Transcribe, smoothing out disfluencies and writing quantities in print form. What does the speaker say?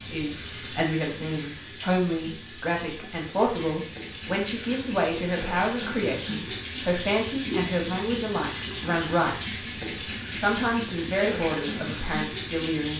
is, as we have seen, homely, graphic and plausible, when she gives way to her powers of creation, her fancy and her language alike run riot, sometimes to the very borders of apparent delirium.